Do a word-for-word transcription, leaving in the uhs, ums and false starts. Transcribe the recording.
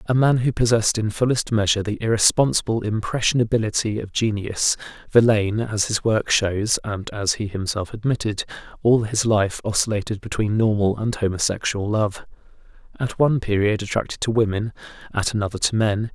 a man who possessed in fullest measure the irresponsible impressionability of genius. Verlaine, as his work shows, and as he himself admitted, all his life oscillated between normal and homosexual love. At one period attracted to women, at another to men,